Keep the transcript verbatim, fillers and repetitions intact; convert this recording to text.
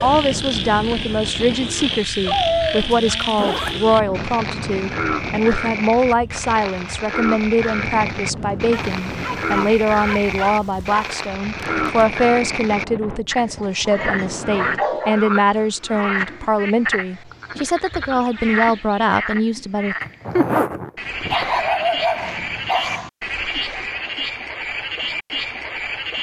All this was done with the most rigid secrecy, with what is called royal promptitude, and with that mole-like silence recommended and practiced by Bacon, and later on made law by Blackstone, for affairs connected with the chancellorship and the state, and in matters termed parliamentary. She said that the girl had been well brought up and used to better...